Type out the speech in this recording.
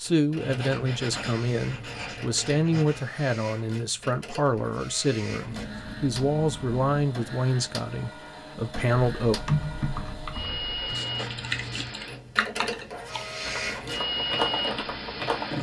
Sue, evidently just come in, was standing with her hat on in this front parlor or sitting room, whose walls were lined with wainscoting of paneled oak.